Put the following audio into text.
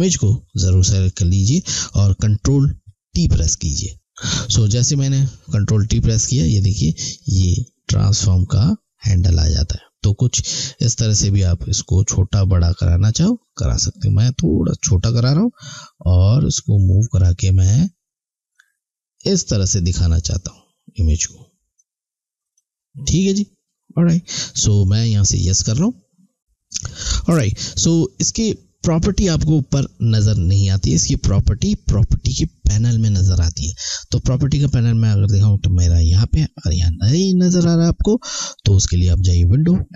Image को ज़रूर select कर लीजिए और कंट्रोल टी प्रेस कीजिए। सो जैसे मैंने कंट्रोल टी प्रेस किया, ये देखिए ये ट्रांसफॉर्म का हैंडल आ जाता है। तो कुछ इस तरह से भी आप इसको छोटा बड़ा कराना चाहो करा सकते हो। मैं थोड़ा छोटा करा रहा हूँ और इसको मूव करा के मैं इस तरह से दिखाना चाहता हूँ इमेज को। ठीक है जी, ऑलराइट। सो मैं यहाँ से यस कर रहा हूँ। ऑलराइट, सो इसके प्रॉपर्टी आपको ऊपर नज़र नहीं आती है, इसकी प्रॉपर्टी के पैनल में नज़र आती है। तो प्रॉपर्टी का पैनल में अगर दिखाऊँ तो मेरा यहाँ पे और यहाँ नहीं नज़र आ रहा है आपको, तो उसके लिए आप जाइए विंडो